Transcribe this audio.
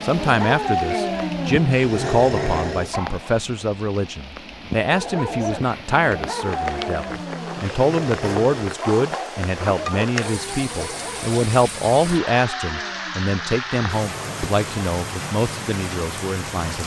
Sometime after this, Jim Hay was called upon by some professors of religion. They asked him if he was not tired of serving the devil, and told him that the Lord was good and had helped many of his people, and would help all who asked him, and then take them home. I'd like to know if most of the Negroes were inclined to